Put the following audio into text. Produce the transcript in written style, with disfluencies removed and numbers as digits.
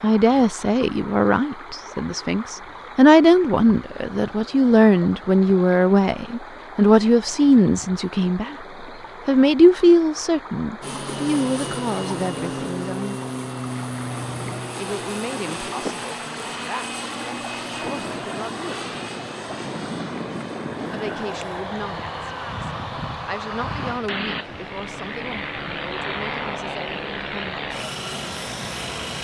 "I dare say you are right," said the Sphinx, "and I don't wonder that what you learned when you were away, and what you have seen since you came back, have made you feel certain you were the cause of everything going on." If it were made impossible for me to come back, of course I could not do it. A vacation would not have its place. I should not be gone a week before something would happen which would make it necessary for me to come back.